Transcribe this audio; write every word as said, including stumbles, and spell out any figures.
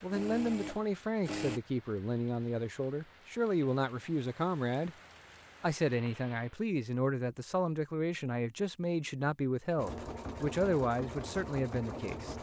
"Well, then lend him the twenty francs," said the keeper, leaning on the other shoulder. "Surely you will not refuse a comrade." I said anything I pleased in order that the solemn declaration I have just made should not be withheld, which otherwise would certainly have been the case.